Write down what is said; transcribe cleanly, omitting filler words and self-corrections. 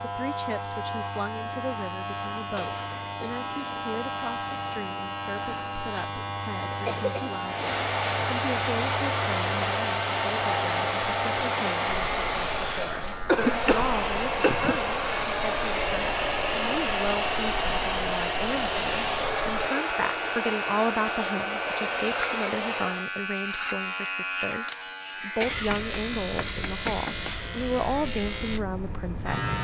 The 3 chips which he flung into the river became a boat, and as he steered across the stream, the serpent put up its head and hissed loudly. When he had gazed his friend and ran off a bit of the ground and picked up his hand and set off before him. After all, there is no hurry, he said to himself, and may as well see something while I am here, and turned back, forgetting all about the hen, which escaped from under his arm and ran to join her sisters, both young and old, in the hall, and they were all dancing around the princess.